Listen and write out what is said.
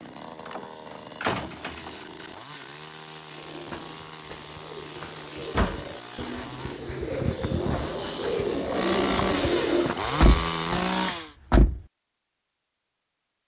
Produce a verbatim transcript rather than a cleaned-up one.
(no speech)